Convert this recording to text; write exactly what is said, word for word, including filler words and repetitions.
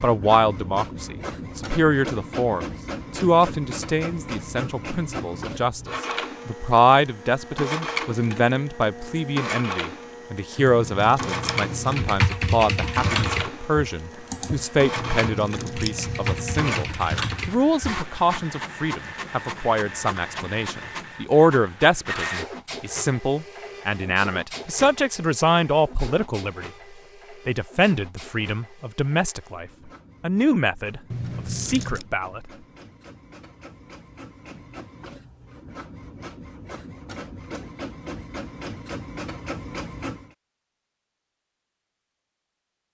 but a wild democracy, superior to the forms, too often disdains the essential principles of justice. The pride of despotism was envenomed by plebeian envy, and the heroes of Athens might sometimes applaud the happiness of the Persian, whose fate depended on the caprice of a single tyrant. The rules and precautions of freedom have required some explanation. The order of despotism is simple and inanimate. The subjects had resigned all political liberty. They defended the freedom of domestic life, a new method of secret ballot.